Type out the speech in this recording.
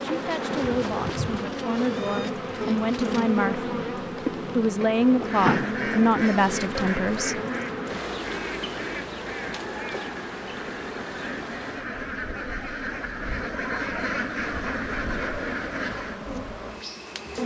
She fetched a little box from her corner drawer and went to find Martha, who was laying the cloth and not in the best of tempers.